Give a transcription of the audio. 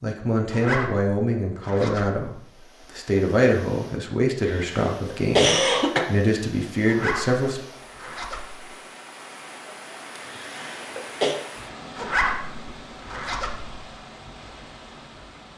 Like Montana, Wyoming, and Colorado, the state of Idaho has wasted her stock of game, and it is to be feared that several